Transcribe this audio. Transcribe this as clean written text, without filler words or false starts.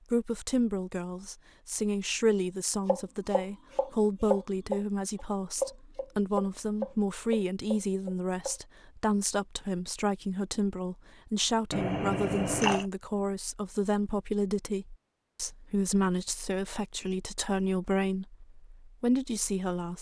Group of timbrel girls, singing shrilly the songs of the day, called boldly to him as he passed, and one of them, more free and easy than the rest, danced up to him, striking her timbrel, and shouting rather than singing the chorus of the then popular ditty. Who has managed so effectually to turn your brain? When did you see her last?